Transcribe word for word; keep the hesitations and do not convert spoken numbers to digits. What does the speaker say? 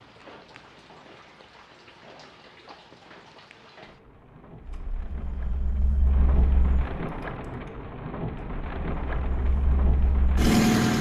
(no speech)